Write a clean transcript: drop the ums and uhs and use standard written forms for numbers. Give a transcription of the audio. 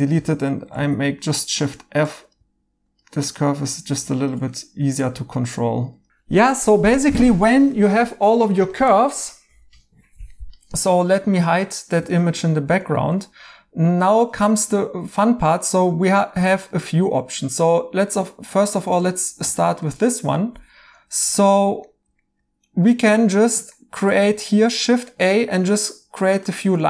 delete it and I make just Shift F. This curve is just a little bit easier to control. Yeah, so basically when you have all of your curves, so let me hide that image in the background. Now comes the fun part. So we have a few options. So first of all, let's start with this one. So we can just create here Shift A and just create a few lines.